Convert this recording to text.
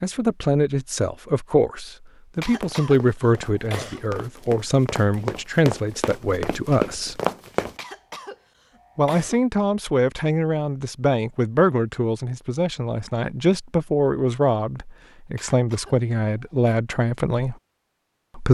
As for the planet itself, of course, the people simply refer to it as the Earth, or some term which translates that way to us. Well, I seen Tom Swift hanging around this bank with burglar tools in his possession last night, just before it was robbed, exclaimed the squinty-eyed lad triumphantly.